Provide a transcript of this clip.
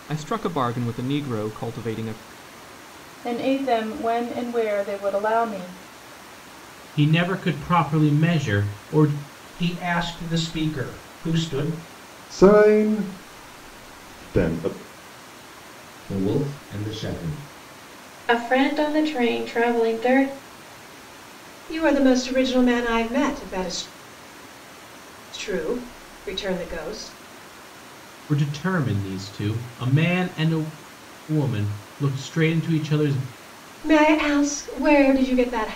I struck a bargain with a Negro cultivating a and ate them when and where they would allow me. He never could properly measure, or he asked the speaker, who stood. Sign. Stand up. The Wolf and the Shepherd. A friend on the train traveling third. You are the most original man I've met, if that is true, returned the ghost. Were determined, these two, a man and a woman, looked straight into each other's. May I ask, where did you get that